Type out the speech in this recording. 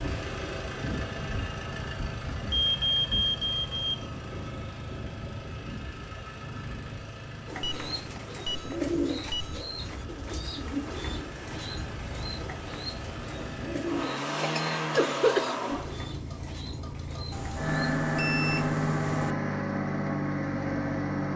(no speech)